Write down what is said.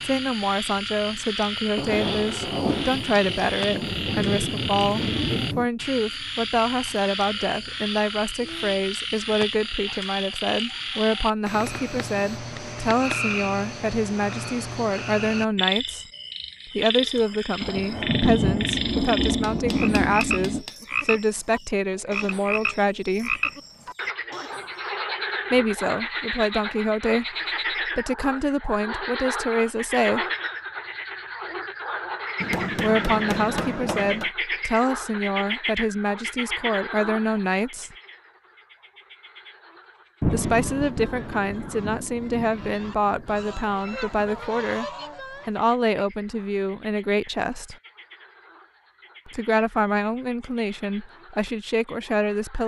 Say no more, Sancho, said Don Quixote of this. Don't try to better it, and risk a fall. For in truth, what thou hast said about death in thy rustic phrase is what a good preacher might have said. Whereupon the housekeeper said, Tell us, Señor, at his Majesty's court are there no knights? The other two of the company, peasants, without dismounting from their asses, served as spectators of the mortal tragedy. Maybe so, replied Don Quixote. But to come to the point, what does Teresa say? Whereupon the housekeeper said, Tell us, Señor, at his Majesty's court are there no knights? The spices of different kinds did not seem to have been bought by the pound but by the quarter, and all lay open to view in a great chest. To gratify my own inclination, I should shake or shatter this pillow